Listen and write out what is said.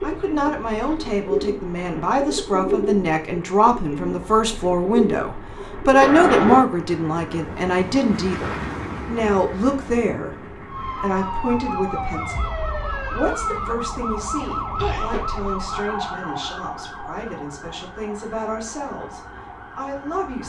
I could not at my own table take the man by the scruff of the neck and drop him from the first-floor window. But I know that Margaret didn't like it, and I didn't either. Now, look there. And I pointed with a pencil. What's the first thing you see? I don't like telling strange men in shops private and special things about ourselves. I love you,